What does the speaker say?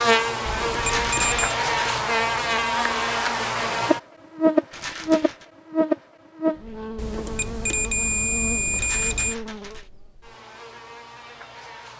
(no speech)